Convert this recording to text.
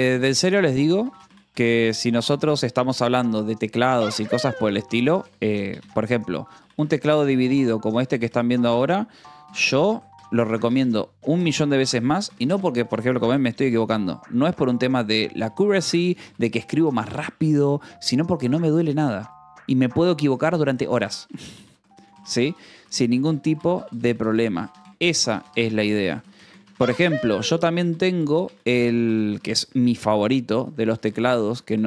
Del serio les digo que si nosotros estamos hablando de teclados y cosas por el estilo, por ejemplo, un teclado dividido como este que están viendo ahora, yo lo recomiendo 1.000.000 de veces más, y no porque, por ejemplo, como ven, me estoy equivocando. No es por un tema de la accuracy, de que escribo más rápido, sino porque no me duele nada. Y me puedo equivocar durante horas. ¿Sí? Sin ningún tipo de problema. Esa es la idea. Por ejemplo, yo también tengo el que es mi favorito de los teclados, que no